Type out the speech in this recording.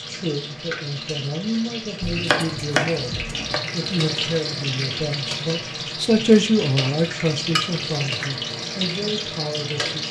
Encerramos mais a community reward if you care to be your best, but such as you are, I trust you shall find me a very powerless